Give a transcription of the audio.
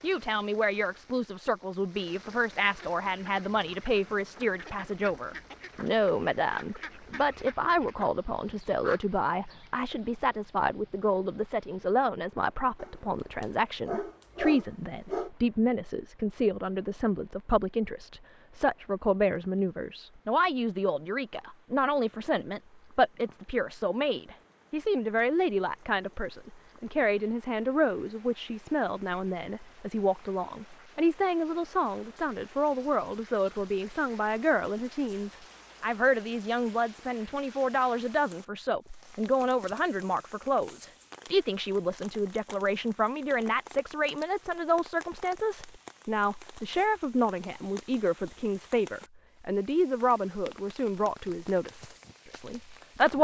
You tell me where your exclusive circles would be if the first Astor hadn't had the money to pay for his steerage passage over. No, madame. But if I were called upon to sell or to buy, I should be satisfied with the gold of the settings alone as my profit upon the transaction. Treason, then. Deep menaces concealed under the semblance of public interest. Such were Colbert's maneuvers. Now I use the old Eureka, not only for sentiment, but it's the purest so made. He seemed a very ladylike kind of person, and carried in his hand a rose of which she smelled now and then as he walked along. And he sang a little song that sounded for all the world as though it were being sung by a girl in her teens. I've heard of these young bloods spending $24 a dozen for soap, and going over the 100 mark for clothes. Do you think she would listen to a declaration from me during that 6 or 8 minutes under those circumstances? Now, the Sheriff of Nottingham was eager for the king's favor, and the deeds of Robin Hood were soon brought to his notice. That's